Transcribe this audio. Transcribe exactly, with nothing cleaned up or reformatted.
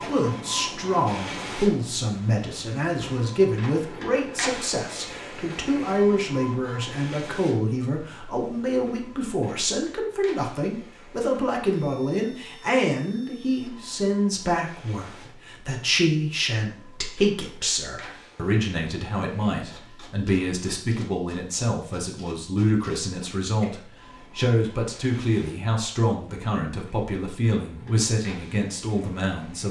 good, strong, wholesome medicine, as was given with great success to two Irish labourers and a coal heaver only a week before, sending for nothing with a blacking bottle in, and he sends back word that she shan't take it, sir. Originated how it might, and be as despicable in itself as it was ludicrous in its result, shows but too clearly how strong the current of popular feeling was setting against all the mounds of